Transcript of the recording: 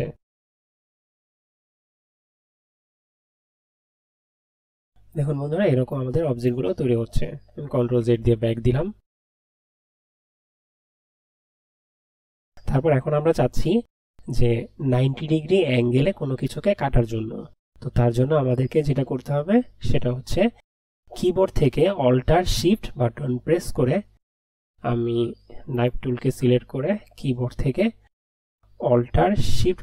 দেখুন বন্ধুরা, এরকম আমাদের অবজেক্টগুলো তৈরি হচ্ছে। আমি কন্ট্রোল জেড দিয়ে ব্যাক দিলাম। তারপর এখন আমরা চাচ্ছি যে 90 ডিগ্রি অ্যাঙ্গেলে কোনো কিছুকে কাটার জন্য। তো তার জন্য আমাদেরকে যেটা করতে হবে সেটা হচ্ছে কিবোর্ড থেকে অল্টার শিফট বাটন প্রেস করে আমি নাইফ টুলকে সিলেক্ট করে কিবোর্ড থেকে অল্টার শিফট